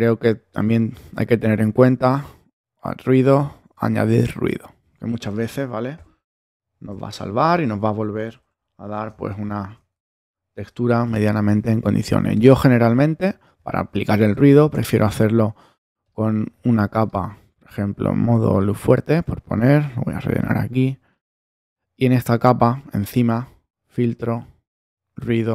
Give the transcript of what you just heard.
Creo que también hay que tener en cuenta al ruido, añadir ruido, que muchas veces, ¿vale?, nos va a salvar y nos va a volver a dar pues una textura medianamente en condiciones. Yo generalmente, para aplicar el ruido, prefiero hacerlo con una capa, por ejemplo, en modo luz fuerte, por poner, lo voy a rellenar aquí. Y en esta capa, encima, filtro, ruido,